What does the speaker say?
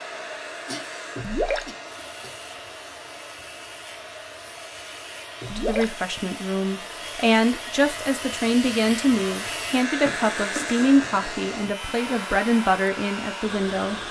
To the refreshment room, and just as the train began to move, handed a cup of steaming coffee and a plate of bread and butter in at the window,